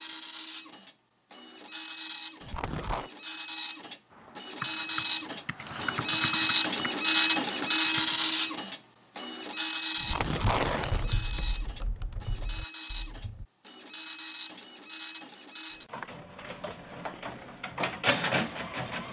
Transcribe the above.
(no speech)